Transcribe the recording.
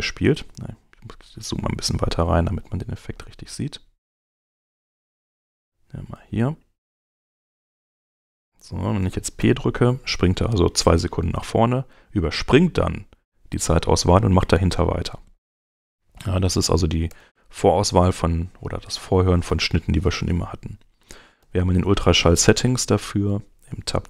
gespielt. Ich zoome mal ein bisschen weiter rein, damit man den Effekt richtig sieht. Ja, mal hier. So, wenn ich jetzt P drücke, springt er also 2 Sekunden nach vorne, überspringt dann die Zeitauswahl und macht dahinter weiter. Ja, das ist also die Vorauswahl oder das Vorhören von Schnitten, die wir schon immer hatten. Wir haben in den Ultraschall-Settings dafür im Tab